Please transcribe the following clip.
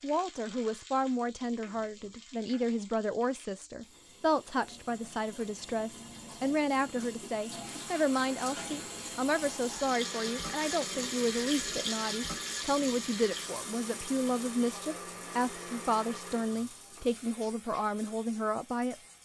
Walter, who was far more tender-hearted than either his brother or sister, felt touched by the sight of her distress, and ran after her to say, "Never mind, Elsie. I'm ever so sorry for you, and I don't think you were the least bit naughty. Tell me what you did it for. Was it pure love of mischief?" asked her father sternly, taking hold of her arm and holding her up by it.